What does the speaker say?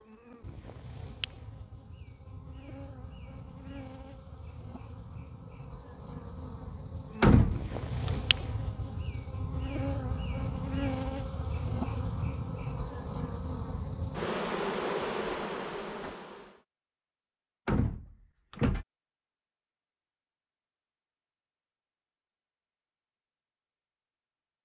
(no speech)